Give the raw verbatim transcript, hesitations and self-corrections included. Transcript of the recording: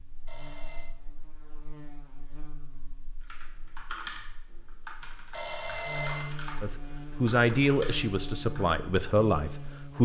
whose ideal she was to supply with her life,